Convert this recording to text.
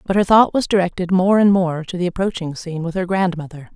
but her thought was directed more and more to the approaching scene with her grandmother.